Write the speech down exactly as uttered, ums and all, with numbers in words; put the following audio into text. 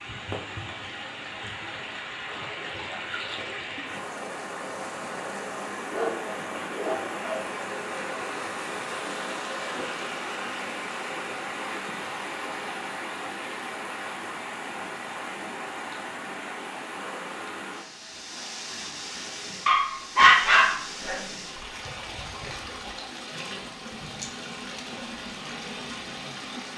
(no speech)